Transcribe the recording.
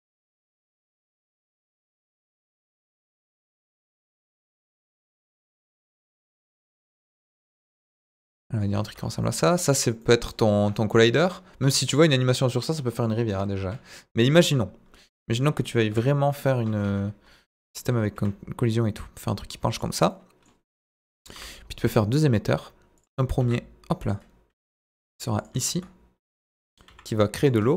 Un lanière qui ressemble à ça. Ça, c'est peut être ton collider. Même si tu vois une animation sur ça, ça peut faire une rivière déjà. Mais imaginons. Imaginons que tu veuilles vraiment faire une système avec une collision et tout. Faire un truc qui penche comme ça. Puis tu peux faire 2 émetteurs. Un premier, hop là, sera ici. Qui va créer de l'eau.